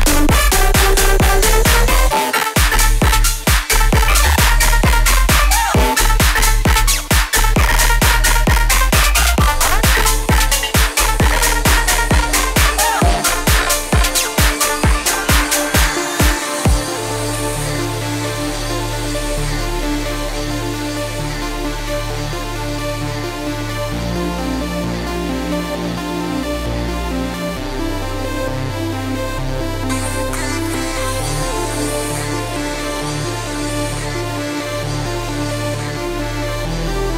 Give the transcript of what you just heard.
(no speech)